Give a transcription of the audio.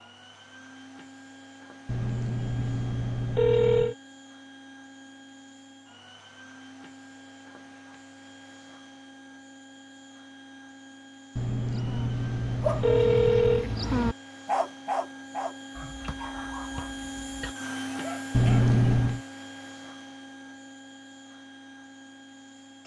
(no speech)